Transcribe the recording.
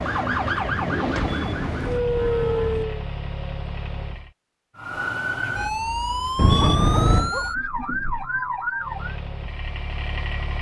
(no speech)